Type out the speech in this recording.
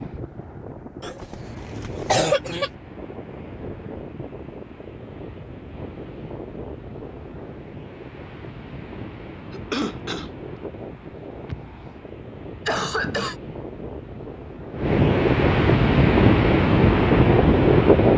(no speech)